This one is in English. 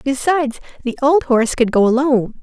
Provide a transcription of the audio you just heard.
Besides, the old horse could go alone.